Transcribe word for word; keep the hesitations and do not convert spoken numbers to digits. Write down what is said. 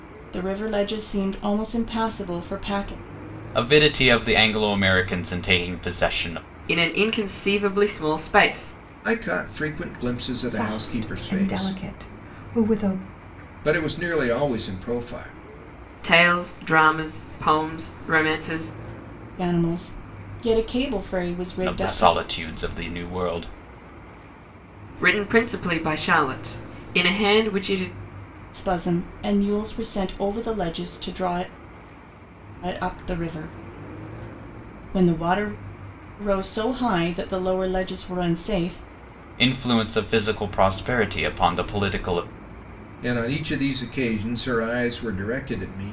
The river ledges seemed almost impassable for packing. Avidity of the Anglo-Americans in taking possession in an inconceivably small space. I caught frequent glimpses of the Soft housekeeper's face. And delicate, or with a... But it was nearly always in profile. Tales, dramas, poems, romances. Animals. Yet a cable ferry was rigged up. Of the up. solitudes of the New World. Written principally by Charlotte, in a hand which it had... Spasm, and mules were sent over the ledges to draw it up the river. When the water rose so high that the lower ledges were unsafe. Influence of physical prosperity upon the political... And on each of these occasions her eyes were directed at me,